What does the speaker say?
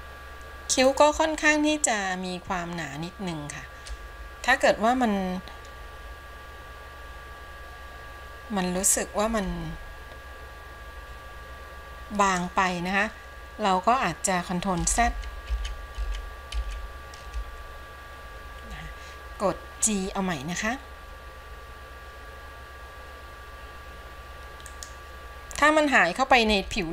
คิ้วก็ค่อนข้างที่จะมีความหนานิดนึงค่ะถ้าเกิดว่ามันรู้สึกว่ามันบางไปนะคะเราก็อาจจะ Ctrl Z กด G เอาใหม่นะคะถ้ามันหายเข้าไปในผิว